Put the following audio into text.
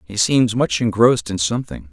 He seems much engrossed in something.